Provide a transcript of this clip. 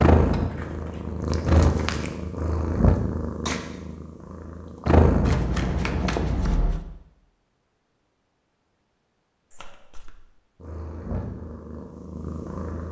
(no speech)